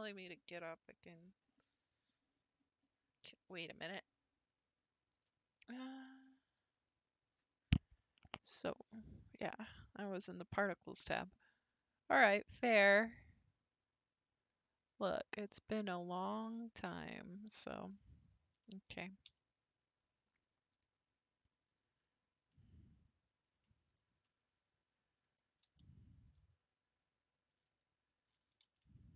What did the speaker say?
telling me to get up again. Wait a minute. So, yeah, I was in the Particles tab. Alright, fair. Look, it's been a long time, so, okay.